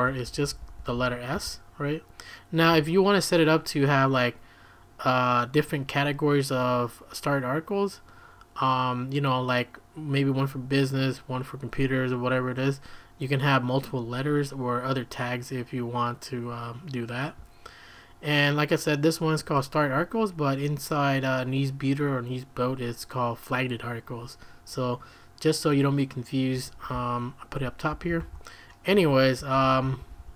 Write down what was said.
is just the letter S, right? Now, if you want to set it up to have like different categories of started articles, you know, like maybe one for business, one for computers, or whatever it is, you can have multiple letters or other tags if you want to do that. And like I said, this one's called started articles, but inside Newsbeater or Newsboat, it's called flagged articles. So just so you don't be confused, I put it up top here. Anyways,